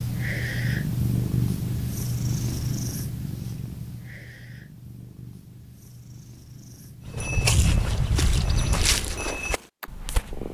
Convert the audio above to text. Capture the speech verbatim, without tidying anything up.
(no speech)